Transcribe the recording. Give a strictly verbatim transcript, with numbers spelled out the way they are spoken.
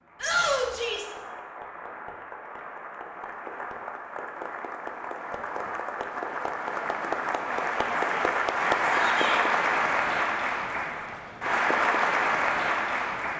Oh, jeez!